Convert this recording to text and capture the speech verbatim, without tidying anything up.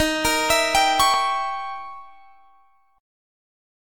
(no speech)